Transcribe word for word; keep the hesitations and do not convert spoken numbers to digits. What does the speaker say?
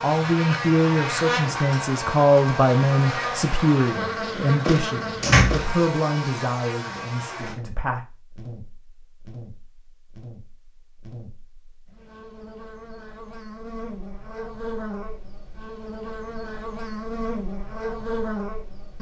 all the inferior circumstances called by men superior, ambition, the purblind desires of instinct, passion.